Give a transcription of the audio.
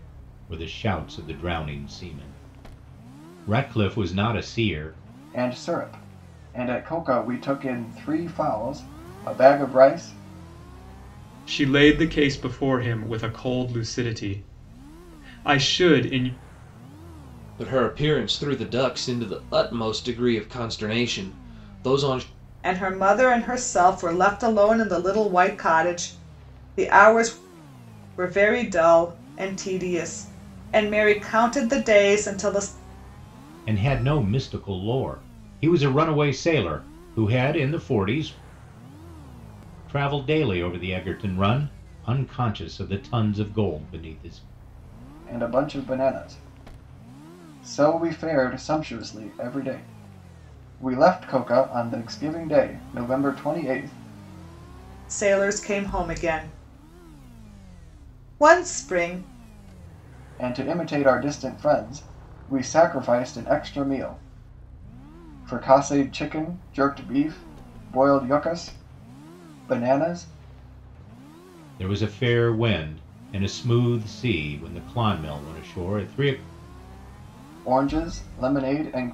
were the shouts of the drowning seamen. Ratcliffe was not a seer. And syrup. And at Coca we took in 3 fowls, a bag of rice. She laid the case before him with a cold lucidity. But her appearance threw the ducks into the utmost degree of consternation. And her mother and herself were left alone in the little white cottage. The hours were very dull and tedious, and Mary counted the days until and had no mystical lore. He was a runaway sailor who had, in the 40s, traveled daily over the Egerton Run, unconscious of the tons of gold beneath his. And a bunch of bananas. So we fared sumptuously every day. We left Coca on Thanksgiving Day, November 28th. Sailors came home again. One spring. And to imitate our distant friends, we sacrificed an extra meal. Fricasseed chicken, jerked beef, boiled yuccas, bananas. There was a fair wind and a smooth sea when the Clonmel went ashore at 3 o'clock. Oranges, lemonade, and